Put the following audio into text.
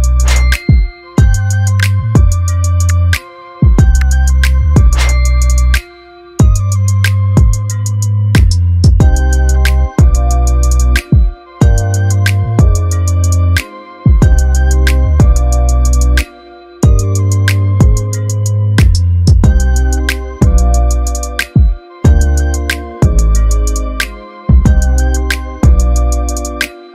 (no speech)